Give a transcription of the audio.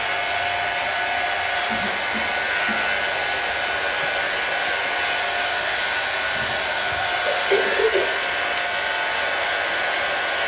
(no speech)